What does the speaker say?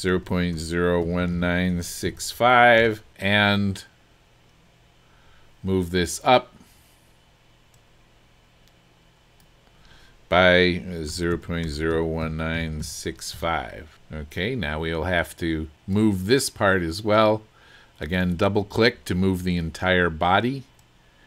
0.01965 and move this up by 0.01965. Okay, now we'll have to move this part as well. Again, double click to move the entire body.